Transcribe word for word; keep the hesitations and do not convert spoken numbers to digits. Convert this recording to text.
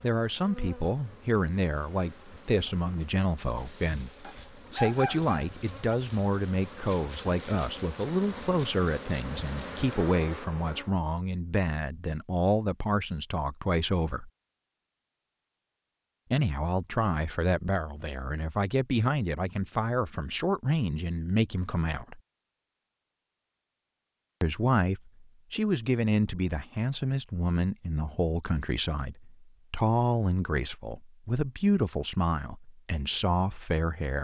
There are some people, here and there, like this among the gentlefolk, and say what you like, it does more to make coves like us look a little closer at things and keep away from what's wrong and bad than all the parson's talk twice over. Anyhow, I'll try for that barrel there, and if I get behind it I can fire from short range and make him come out. His wife, she was given in to be the handsomest woman in the whole countryside, tall and graceful, with a beautiful smile and soft fair hair.